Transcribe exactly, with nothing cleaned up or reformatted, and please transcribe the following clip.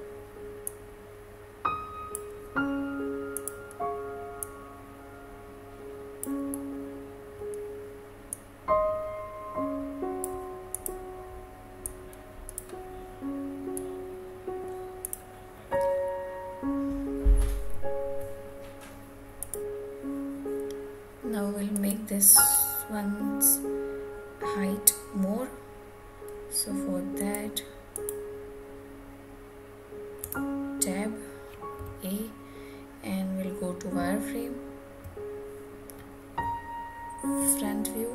Now we'll make this one's height more. So for that, tab A, and we'll go to wireframe, front view,